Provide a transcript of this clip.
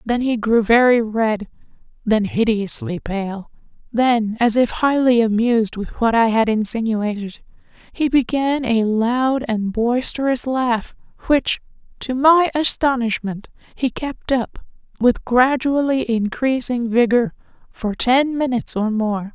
Then he grew very red, then hideously pale. Then, as if highly amused with what I had insinuated, he began a loud and boisterous laugh, which, to my astonishment, he kept up, with gradually increasing vigor, for 10 minutes or more.